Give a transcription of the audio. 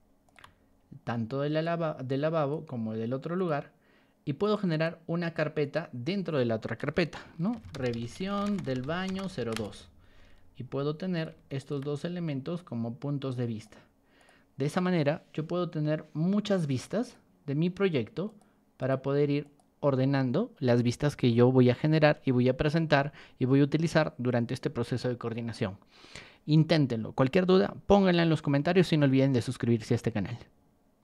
tanto del lavabo como del otro lugar, y puedo generar una carpeta dentro de la otra carpeta, ¿no? Revisión del baño 02. Y puedo tener estos dos elementos como puntos de vista. De esa manera yo puedo tener muchas vistas de mi proyecto para poder ir ordenando las vistas que yo voy a generar y voy a presentar y voy a utilizar durante este proceso de coordinación. Inténtenlo. Cualquier duda, pónganla en los comentarios y no olviden de suscribirse a este canal.